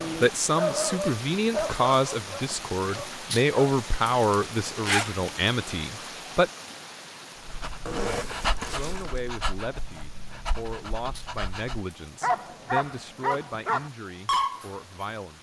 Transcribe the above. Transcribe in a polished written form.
that some supervenient cause of discord may overpower this original amity, but thrown away with levity, or lost by negligence, then destroyed by injury or violence.